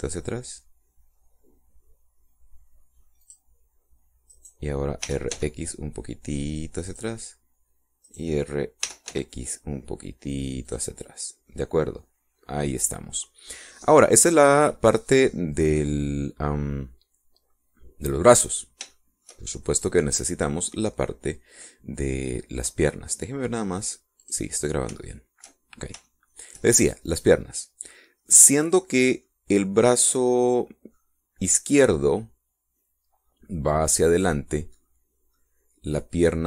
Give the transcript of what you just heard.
hacia atrás. Y ahora RX un poquitito hacia atrás. Y RX un poquitito hacia atrás. ¿De acuerdo? Ahí estamos. Ahora, esta es la parte de los brazos. Por supuesto que necesitamos la parte de las piernas. Déjenme ver nada más. Sí, estoy grabando bien. Ok. Decía, las piernas. Siendo que el brazo izquierdo va hacia adelante, la pierna